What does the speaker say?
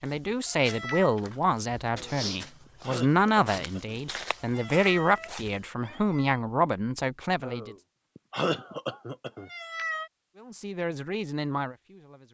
And they do say that Will was at our tourney. Was none other, indeed, than the very Roughbeard from whom young Robin so cleverly did... Will see there is reason in my refusal of his